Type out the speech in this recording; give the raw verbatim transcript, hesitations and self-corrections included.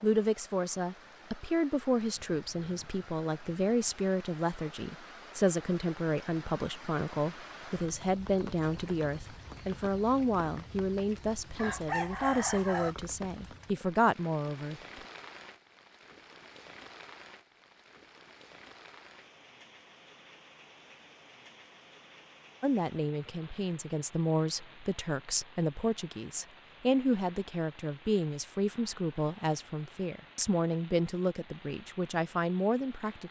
Ludovic Sforza appeared before his troops and his people like the very spirit of lethargy, says a contemporary unpublished chronicle, with his head bent down to the earth, and for a long while he remained thus pensive and without a single word to say. He forgot, moreover, that name in campaigns against the Moors, the Turks, and the Portuguese, and who had the character of being as free from scruple as from fear. This morning been to look at the breach, which I find more than practicable